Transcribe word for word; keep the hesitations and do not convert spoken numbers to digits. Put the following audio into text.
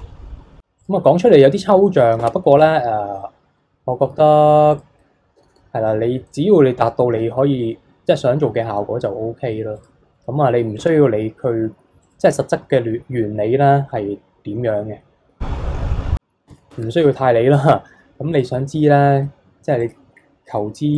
咁啊講出嚟有啲抽象啊，不過咧誒、呃，我覺得係啦，你只要你達到你可以即係想做嘅效果就 O K 啦。咁啊，你唔需要你去即係實質嘅原理咧係點樣嘅，唔需要太理啦。咁你想知咧，即係你求知